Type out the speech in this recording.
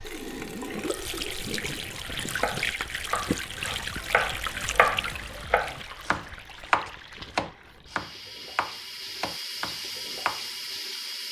(no speech)